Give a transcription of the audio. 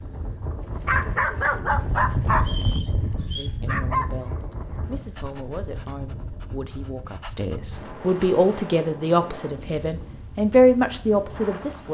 Mrs. Homer was at home. Would he walk upstairs? Would be altogether the opposite of heaven, and very much the opposite of this world.